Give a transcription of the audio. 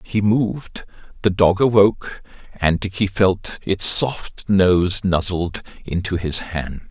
He moved. The dog awoke, and Dickie felt its soft nose nuzzled into his hand.